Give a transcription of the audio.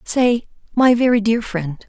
Say, my very dear friend.